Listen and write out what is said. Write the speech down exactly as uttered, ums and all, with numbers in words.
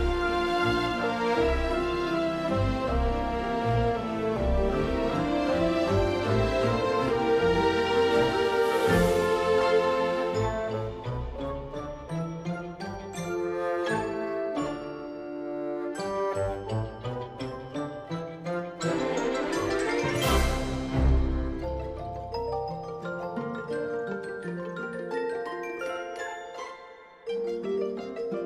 (no speech)